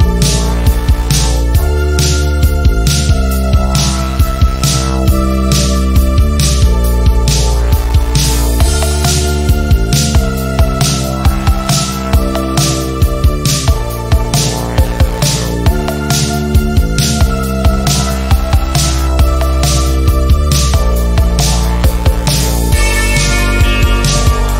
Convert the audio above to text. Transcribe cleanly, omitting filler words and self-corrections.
(no speech)